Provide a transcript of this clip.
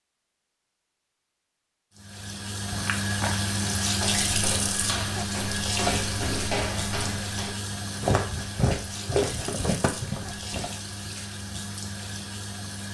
(no speech)